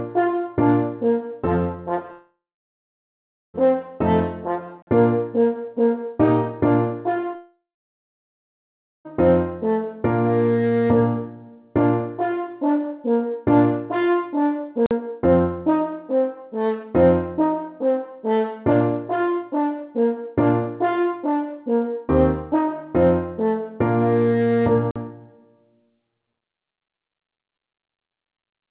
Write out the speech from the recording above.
(no speech)